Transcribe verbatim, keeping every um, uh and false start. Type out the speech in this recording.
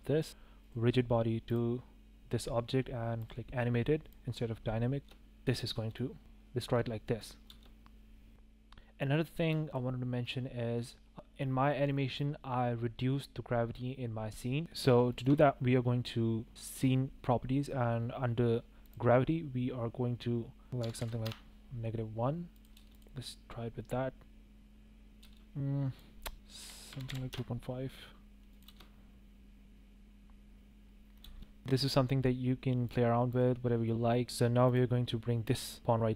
this rigid body to this object and click animated instead of dynamic, this is going to destroy it like this. Another thing I wanted to mention is in my animation I reduced the gravity in my scene. So to do that, we are going to scene properties, and under gravity we are going to like something like negative one. Let's try it with that. Mm, something like two point five. This is something that you can play around with, whatever you like. So now we are going to bring this pawn right